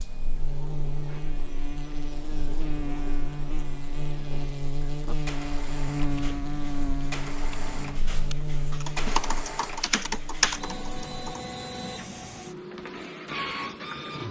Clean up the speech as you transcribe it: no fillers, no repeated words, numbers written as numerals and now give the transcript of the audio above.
(no speech)